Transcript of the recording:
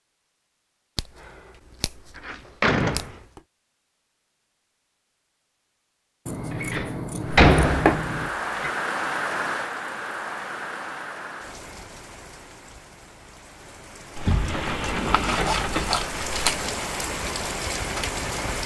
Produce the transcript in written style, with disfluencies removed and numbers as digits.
(no speech)